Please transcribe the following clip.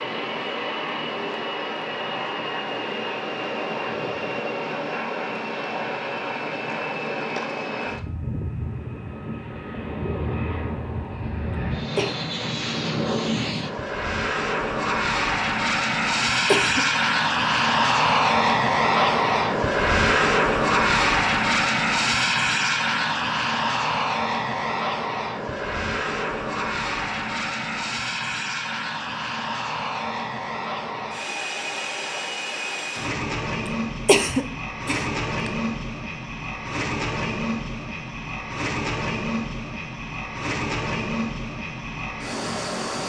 (no speech)